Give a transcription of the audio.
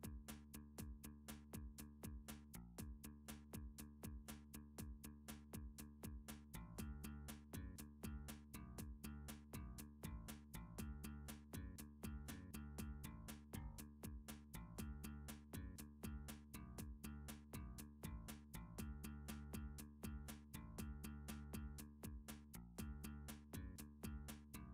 (no speech)